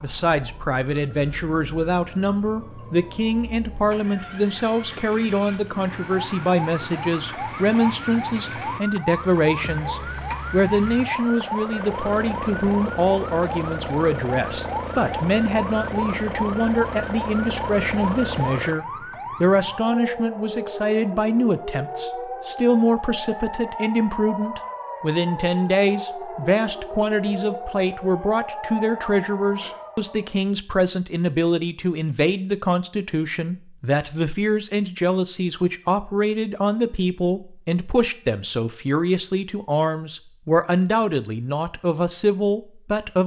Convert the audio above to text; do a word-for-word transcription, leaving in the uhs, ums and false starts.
Besides private adventurers without number, the king and parliament themselves carried on the controversy by messages, remonstrances, and declarations, where the nation was really the party to whom all arguments were addressed. But men had not leisure to wonder at the indiscretion of this measure. Their astonishment was excited by new attempts, still more precipitate and imprudent. Within ten days, vast quantities of plate were brought to their treasurers. It was the king's present inability to invade the constitution, that the fears and jealousies which operated on the people, and pushed them so furiously to arms, were undoubtedly not of a civil, but of